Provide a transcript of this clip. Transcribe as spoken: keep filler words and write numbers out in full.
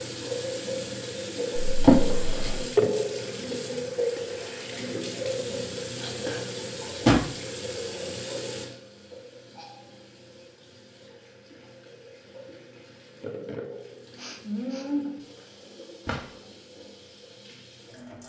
(no speech)